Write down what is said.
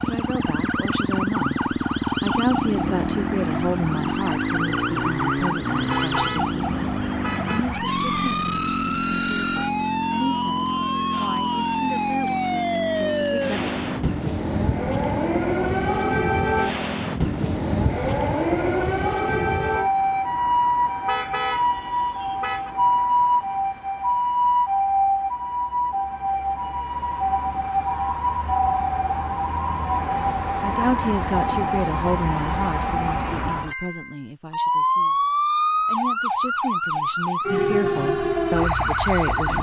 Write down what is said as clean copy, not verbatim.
Should I go back, or should I not? I doubt he has got too great a hold in my heart for me to be easy presently if I should refuse. And yet this gypsy flesh makes me fearful. And he said, Why, these tender fair ones I think go for to get easy. I doubt he has got too great a hold in my heart for me to be easy presently if I should refuse. And yet this gypsy information makes me fearful. Go into the chariot with me.